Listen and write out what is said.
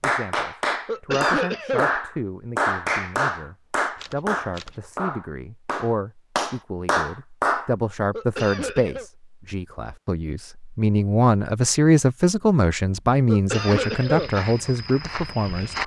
Examples: to represent sharp 2 in the key of B major, double sharp the C degree, or, equally good, double sharp the third space, G clef. Use, meaning one of a series of physical motions by means of which a conductor holds his group of performers